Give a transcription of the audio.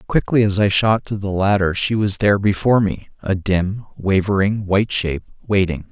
Quickly as I shot to the ladder, she was there before me, a dim, wavering white shape, waiting.